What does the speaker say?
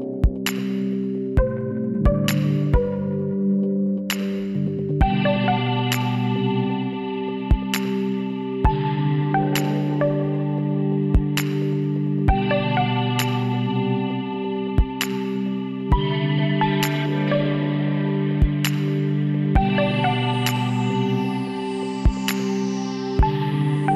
(no speech)